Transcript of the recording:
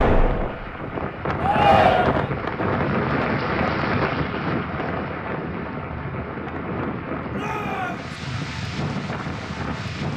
(no speech)